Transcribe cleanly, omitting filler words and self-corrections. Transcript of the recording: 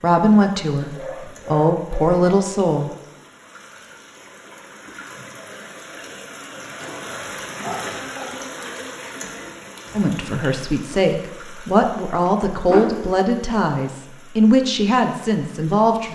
Robin went to her. Oh, poor little soul. Moment for her sweet sake. What were all the cold-blooded ties in which she had since involved herself?